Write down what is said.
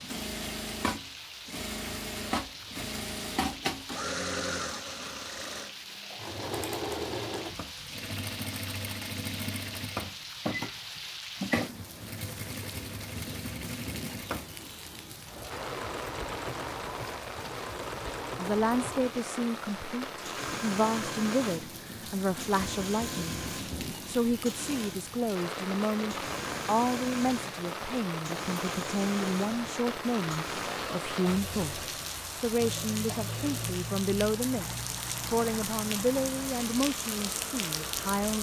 The landscape is seen complete, vast and vivid, under a flash of lightning, so he could see disclosed in a moment all the immensity of pain that can be contained in one short moment of human thought. The ration lit up faintly from below the mist, falling upon a billowy and motionless sea of tiled